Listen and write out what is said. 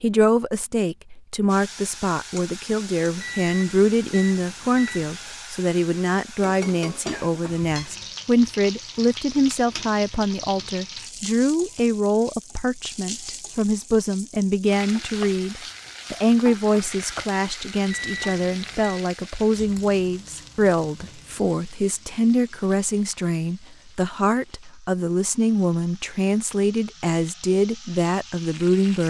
He drove a stake to mark the spot where the killdeer hen brooded in the cornfield so that he would not drive Nancy over the nest. Winfried lifted himself high upon the altar, drew a roll of parchment from his bosom, and began to read. The angry voices clashed against each other and fell like opposing waves, thrilled forth his tender caressing strain. The heart of the listening woman translated as did that of the brooding bird.